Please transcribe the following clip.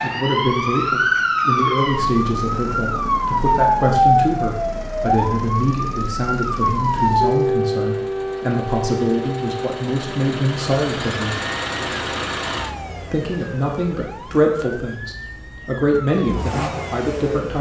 It would have been great in the early stages of her book to put that question to her, but it had immediately sounded for him to his own concern, and the possibility was what most made him sorry for her. Thinking of nothing but dreadful things, a great many of them, 5 at different times.